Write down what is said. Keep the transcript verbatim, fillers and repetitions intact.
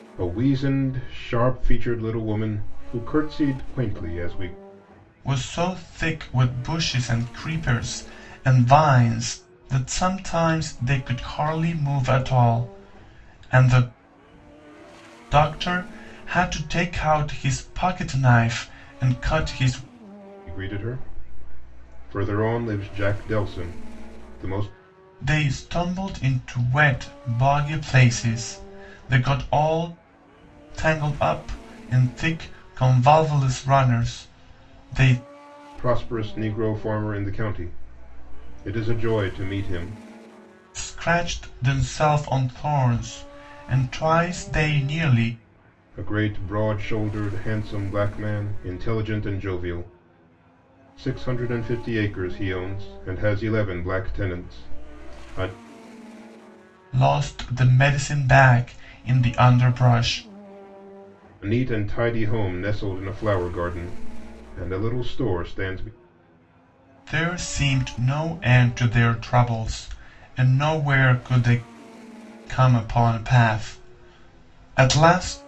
a weazened, sharp-featured little woman who curtsied quaintly as we was so thick with bushes and creepers and vines that sometimes they could hardly move at all, and the doctor had to take out his pocket-knife and cut his... He greeted her. Further on lives Jack Delson, the most... They stumbled into wet, boggy places. They got all tangled up in thick, convolvulus runners. They... Prosperous Negro farmer in the county. It is a joy to meet him. Scratched themselves on thorns, and twice they nearly... A great, broad-shouldered, handsome black man, intelligent and jovial. Six hundred and fifty acres he owns, and has eleven black tenants. I lost the medicine bag in the underbrush. A neat and tidy home nestled in a flower garden, and a little store stands be There seemed no end to their troubles, and nowhere could they come upon a path. At last